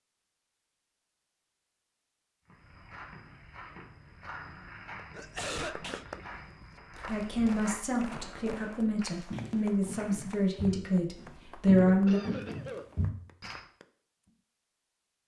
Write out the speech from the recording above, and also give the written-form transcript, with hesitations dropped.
I came myself to pick up the matter, and with some severity he declared, "There are none."